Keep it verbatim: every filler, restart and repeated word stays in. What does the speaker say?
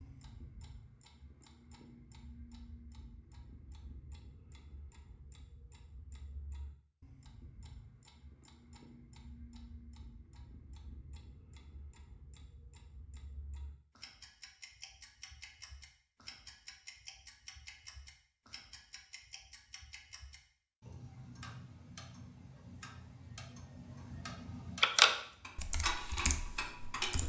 (no speech)